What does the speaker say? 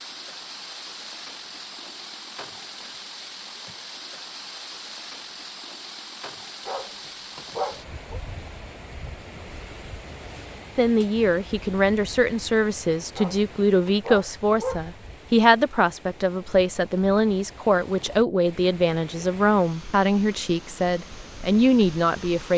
Within the year he could render certain services to Duke Ludovico Sforza. He had the prospect of a place at the Milanese court which outweighed the advantages of Rome. Patting her cheek, said, "And you need not be afraid